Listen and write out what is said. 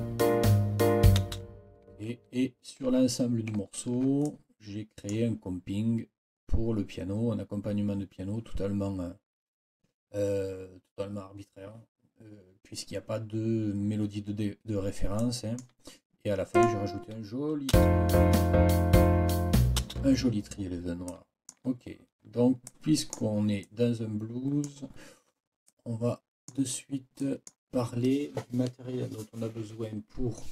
Et sur l'ensemble du morceau, j'ai créé un comping pour le piano, un accompagnement de piano totalement arbitraire, puisqu'il n'y a pas de mélodie de référence, hein. Et à la fin, j'ai rajouté un joli trilet noir. Ok, donc puisqu'on est dans un blues, on va de suite parler du matériel dont on a besoin pour